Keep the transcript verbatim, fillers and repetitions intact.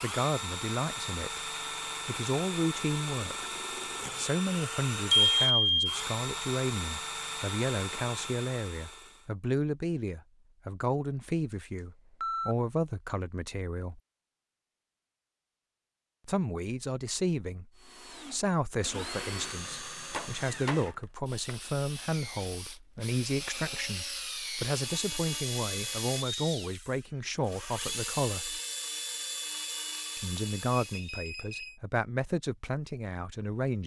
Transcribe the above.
The gardener delights in it. It is all routine work. So many hundreds or thousands of scarlet geranium, of yellow calceolaria, of blue lobelia, of golden feverfew, or of other coloured material. Some weeds are deceiving. Sow thistle, for instance, which has the look of promising firm handhold and easy extraction, but has a disappointing way of almost always breaking short off at the collar. In the gardening papers about methods of planting out and arranging